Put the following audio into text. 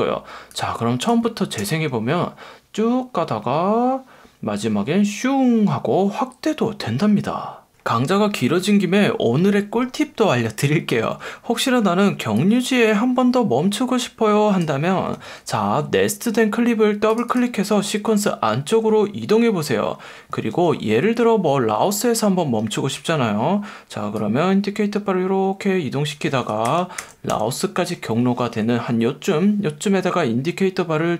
거예요. 자, 그럼 처음부터 재생해보면 쭉 가다가 마지막엔 슝 하고 확대도 된답니다. 강좌가 길어진 김에 오늘의 꿀팁도 알려드릴게요. 혹시나 나는 경유지에 한 번 더 멈추고 싶어요 한다면, 자, 네스트된 클립을 더블 클릭해서 시퀀스 안쪽으로 이동해 보세요. 그리고 예를 들어 뭐 라오스에서 한번 멈추고 싶잖아요. 자, 그러면 인디케이터 바를 이렇게 이동시키다가 라오스까지 경로가 되는 한 요쯤에다가 인디케이터 바를